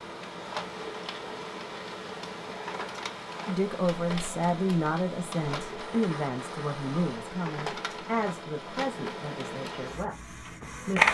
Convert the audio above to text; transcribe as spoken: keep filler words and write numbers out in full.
Dick Overend sadly nodded assent and advanced to what he knew was coming. As for the present legislature, well, Mister